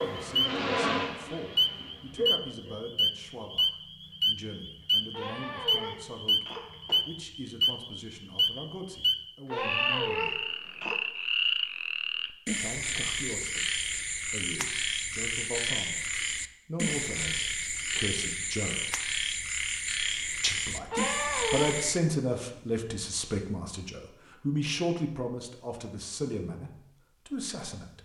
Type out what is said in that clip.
He took up his abode at Schwabach in Germany under the name of Count Soroki, which is a transposition of Ragozzi, a well-known novel. Count Cagliostro, alias Joseph Balsamo, known also as Cursed Joe. But had sense enough left to suspect Master Joe, whom he shortly promised, after the Cillian manner, to assassinate.